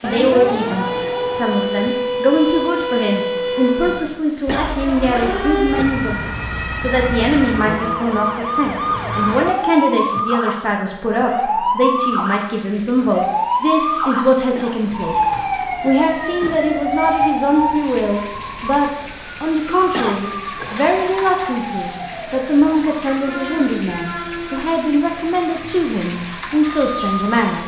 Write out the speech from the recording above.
They were even, some of them, going to vote for him, and purposely to let him get a good many votes, so that the enemy might be thrown off the scent. And when a candidate of the other side was put up, they too might give him some votes. This is what had taken place. We have seen that it was not of his own free will, but, on the contrary, very reluctantly, that the monk attended the wounded man, who had been recommended to him in so strange a manner.